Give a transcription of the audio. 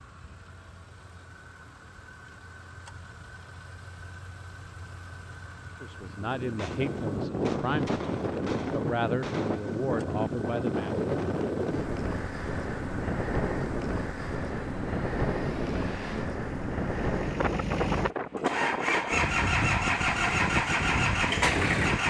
This was not in the hatefulness of the crime, but rather the reward offered by the man.